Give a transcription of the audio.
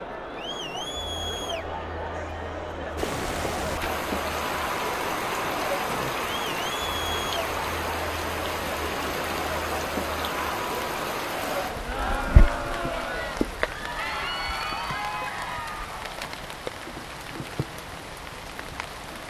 (no speech)